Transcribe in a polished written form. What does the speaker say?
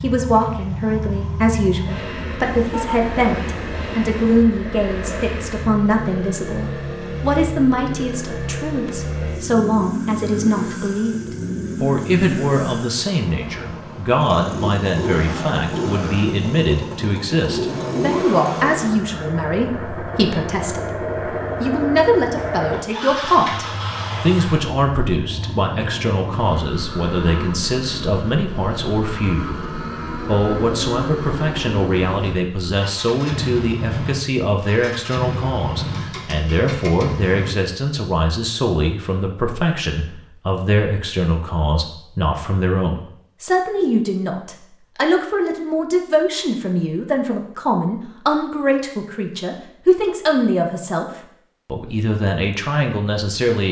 He was walking hurriedly, as usual, but with his head bent and a gloomy gaze fixed upon nothing visible. What is the mightiest of truths, so long as it is not believed? Or if it were of the same nature, God, by that very fact, would be admitted to exist. There you are, as usual, Mary, he protested. You will never let a fellow take your part. Things which are produced by external causes, whether they consist of many parts or few, or whatsoever perfection or reality they possess solely to the efficacy of their external cause, and therefore their existence arises solely from the perfection of their external cause, not from their own. Certainly you do not. I look for a little more devotion from you than from a common, ungrateful creature who thinks only of herself. Either that a triangle necessarily